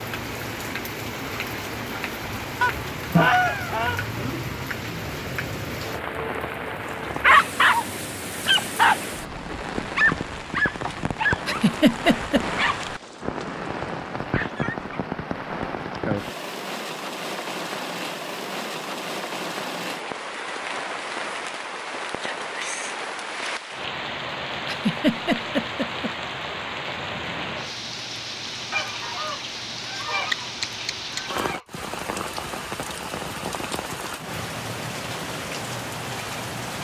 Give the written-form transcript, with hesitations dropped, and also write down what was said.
(no speech)